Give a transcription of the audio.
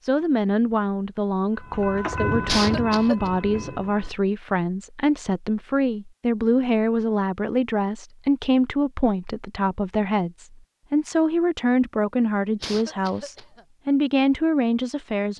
So the men unwound the long cords that were twined around the bodies of our 3 friends and set them free. Their blue hair was elaborately dressed and came to a point at the top of their heads. And so he returned broken-hearted to his house and began to arrange his affairs